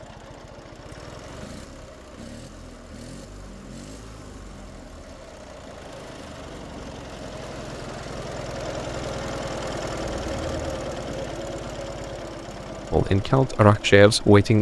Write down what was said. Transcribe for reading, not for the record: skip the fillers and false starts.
Well, encounter Arakhshevs waiting